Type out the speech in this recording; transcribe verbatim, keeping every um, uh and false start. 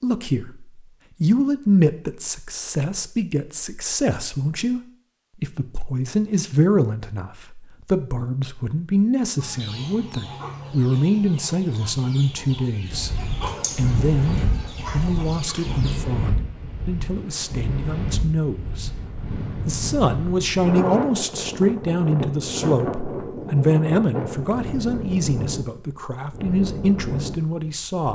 Look here. You'll admit that success begets success, won't you? If the poison is virulent enough, the barbs wouldn't be necessary, would they? We remained in sight of this island two days, and then only lost it in the fog until it was standing on its nose. The sun was shining almost straight down into the slope, and Van Emmen forgot his uneasiness about the craft in his interest in what he saw.